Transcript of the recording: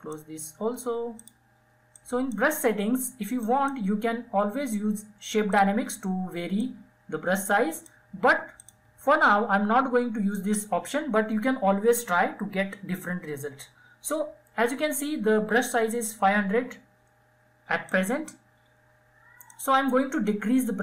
close this also. So in brush settings, if you want, you can always use shape dynamics to vary the brush size, but for now I'm not going to use this option, but you can always try to get different results. So as you can see, the brush size is 500 at present. So I'm going to decrease the brush